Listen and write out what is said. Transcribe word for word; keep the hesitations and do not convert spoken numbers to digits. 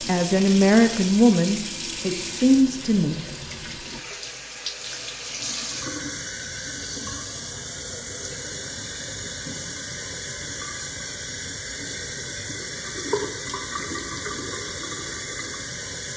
As an American woman, it seems to me.